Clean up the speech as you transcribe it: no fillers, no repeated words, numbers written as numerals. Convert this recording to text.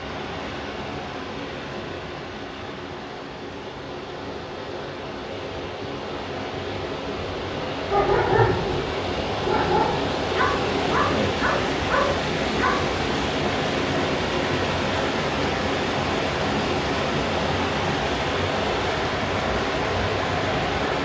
(no speech)